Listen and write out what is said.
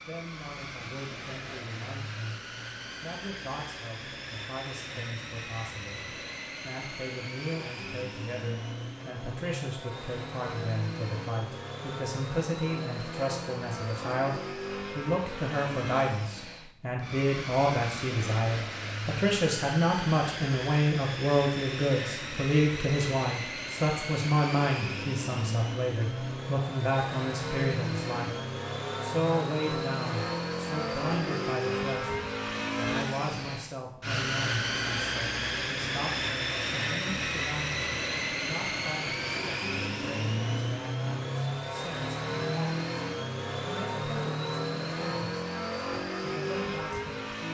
Then now if I go gently remind me that with God's help, the hardest things were possible, that they would kneel and pray together, and Patricius would take part again for the fight. With the simplicity and trustfulness of a child, he looked to her for guidance, and did all that she desired. Patricius had not much in the way of worldly goods to leave to his wife. Such was my mind, he sums up later, looking back on this period of his life, so weighed down, so blinded by the flesh, that I was myself unknown to myself. He stopped and was beginning to laugh, not quite in respect to the grave of his bad habits, sins, and deformities, to make a pilgrimage to the Tombs, but with a little basket of tea